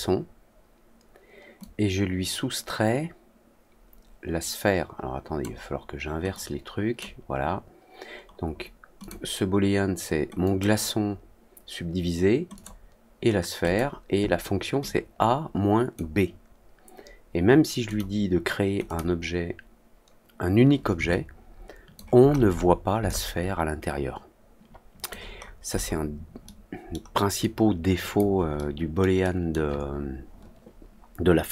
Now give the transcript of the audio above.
et je lui soustrais la sphère. Alors attendez, il va falloir que j'inverse les trucs. Voilà. Donc ce booléen c'est mon glaçon subdivisé et la sphère, et la fonction c'est a moins b. Et même si je lui dis de créer un objet, un unique objet, on ne voit pas la sphère à l'intérieur. Ça c'est un principal défaut du booléen de la